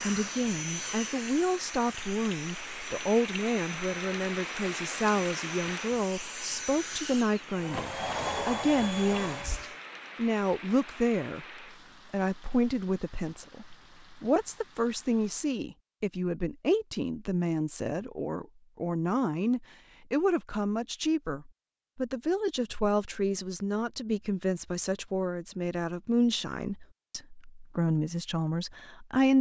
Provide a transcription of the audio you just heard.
And again, as the wheel stopped whirring, the old man, who had remembered Crazy Sal as a young girl, spoke to the knife grinder. Again he asked, "Now, look there," and I pointed with a pencil. "What's the first thing you see?" "If you had been 18," the man said, or 9, it would have come much cheaper." But the Village of 12 Trees was not to be convinced by such words made out of moonshine, groaned Mrs. Chalmers.